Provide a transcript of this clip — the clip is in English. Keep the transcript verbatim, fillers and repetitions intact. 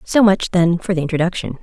So much, then, for the introduction.